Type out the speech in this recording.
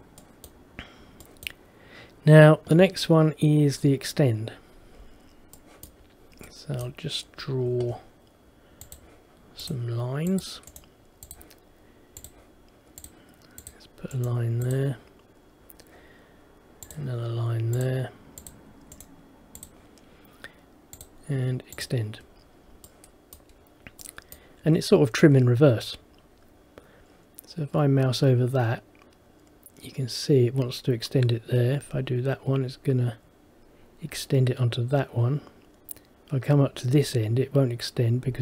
Now the next one is the extend. So I'll just draw some lines. Let's put a line there, another line there, and extend. And it's sort of trim in reverse. So if I mouse over that, you can see it wants to extend it there. If I do that one, it's going to extend it onto that one. If I come up to this end, it won't extend because